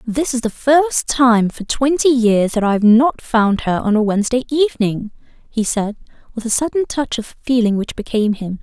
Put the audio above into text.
This is the first time for 20 years that I have not found her on a Wednesday evening, he said, with a sudden touch of feeling which became him.